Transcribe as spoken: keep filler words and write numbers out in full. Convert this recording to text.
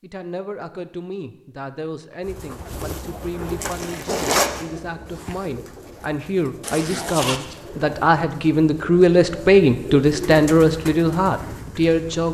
It had never occurred to me that there was anything but supremely funny joy in this act of mine, and here I discovered that I had given the cruelest pain to this tenderest little heart. Tear choked